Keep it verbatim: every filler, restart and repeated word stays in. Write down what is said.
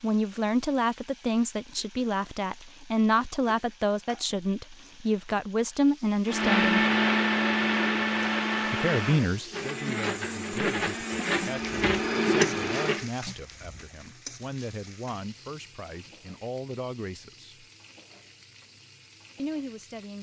When you've learned to laugh at the things that should be laughed at, and not to laugh at those that shouldn't, you've got wisdom and understanding. The Carabiners sent a large mastiff after him, one that had won first prize in all the dog races. You knew he was studying